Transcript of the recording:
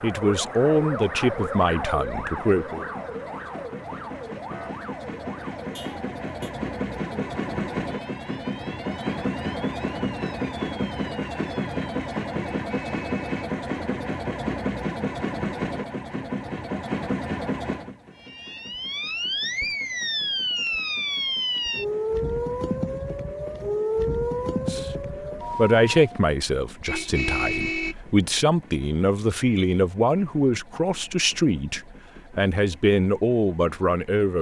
It was on the tip of my tongue to quote you. But I checked myself just in time, with something of the feeling of one who has crossed a street and has been all but run over